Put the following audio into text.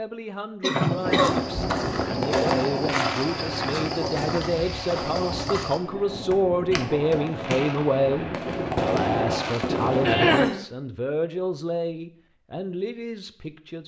Probably hundreds, right? And ere when Brutus made the dagger's edge surpass the conqueror's sword in bearing fame away. Alas for Tully's boots and Virgil's lay, and Livy's pictured